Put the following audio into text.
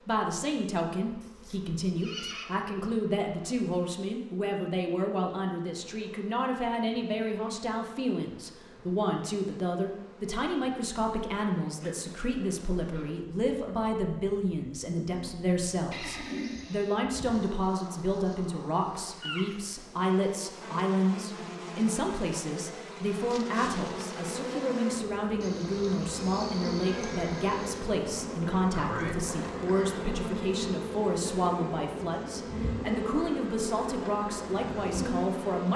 By the same token, he continued, I conclude that the two horsemen, whoever they were while under this tree, could not have had any very hostile feelings. The one to the other. The tiny microscopic animals that secrete this polypary live by the billions in the depths of their cells. Their limestone deposits build up into rocks, reefs, islets, islands. In some places, they form atolls, a circular ring surrounding a lagoon or small inner lake that gaps place in contact with the sea. Or the petrification of forests swallowed by floods, and the cooling of basaltic rocks likewise call for a